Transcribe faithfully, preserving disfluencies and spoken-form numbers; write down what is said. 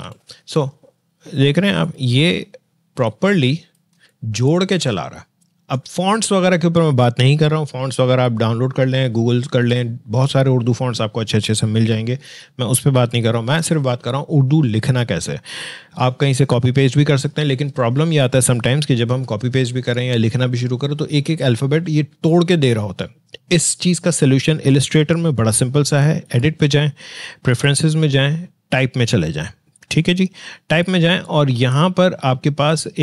हाँ, सो so, देख रहे हैं आप, ये प्रॉपरली जोड़ के चला रहा है। अब फॉन्ट्स वगैरह के ऊपर मैं बात नहीं कर रहा हूँ, फॉन्ट्स वगैरह आप डाउनलोड कर लें, गूगल कर लें, बहुत सारे उर्दू फॉन्ट्स आपको अच्छे अच्छे से मिल जाएंगे, मैं उस पर बात नहीं कर रहा हूँ। मैं सिर्फ बात कर रहा हूँ उर्दू लिखना कैसे। आप कहीं से कॉपी पेस्ट भी कर सकते हैं, लेकिन प्रॉब्लम ये आता है समटाइम्स कि जब हम कॉपी पेस्ट भी करें या लिखना भी शुरू करें तो एक एक अल्फ़ाबेट ये तोड़ के दे रहा होता है। इस चीज़ का सोल्यूशन इलस्ट्रेटर में बड़ा सिंपल सा है। एडिट पे जाएँ, प्रेफरेंसेस में जाएँ, टाइप में चले जाएँ, ठीक है जी। टाइप में जाएँ और यहाँ पर आपके पास